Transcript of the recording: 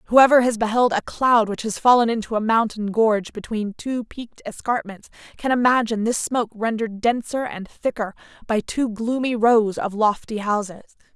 Whoever has beheld a cloud which has fallen into a mountain gorge between two peaked escarpments can imagine this smoke rendered denser and thicker by two gloomy rows of lofty houses.